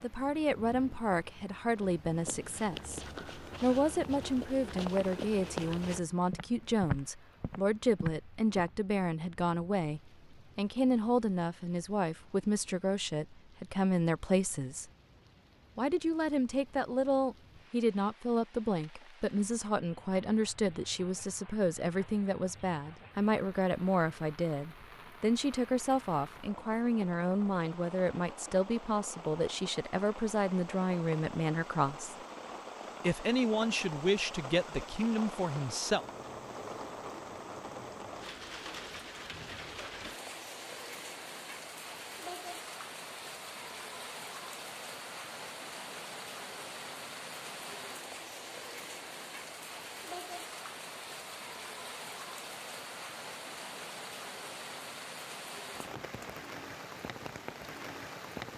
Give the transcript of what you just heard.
The party at Rudham Park had hardly been a success, nor was it much improved in wit or gaiety when Mrs. Montacute Jones, Lord Giblet, and Jack De Baron had gone away, and Canon Holdenough and his wife, with Mr. Groschut, had come in their places. "Why did you let him take that little—" He did not fill up the blank, but Mrs. Houghton quite understood that she was to suppose everything that was bad. "I might regret it more if I did." Then she took herself off, inquiring in her own mind whether it might still be possible that she should ever preside in the drawing-room at Manor Cross. "If anyone should wish to get the kingdom for himself."